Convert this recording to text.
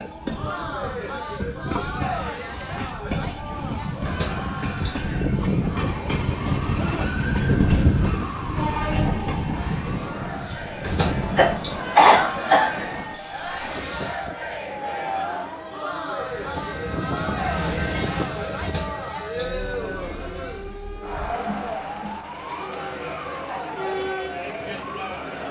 (no speech)